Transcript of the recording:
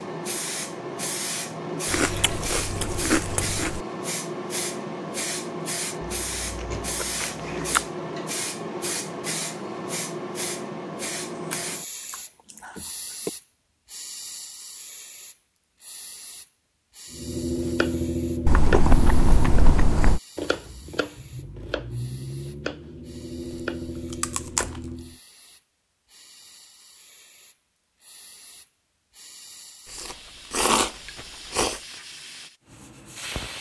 (no speech)